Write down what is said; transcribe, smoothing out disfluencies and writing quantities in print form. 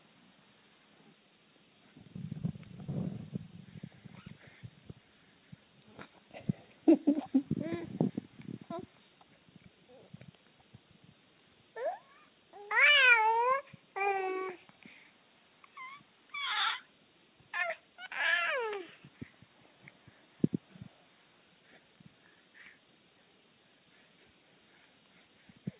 (no speech)